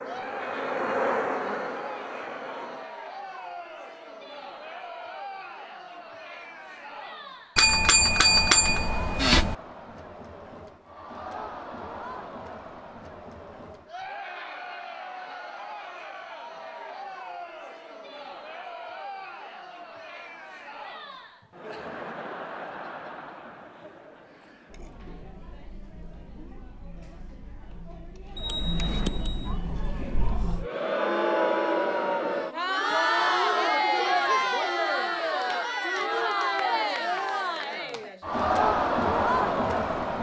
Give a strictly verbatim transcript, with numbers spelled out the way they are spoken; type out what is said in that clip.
(no speech)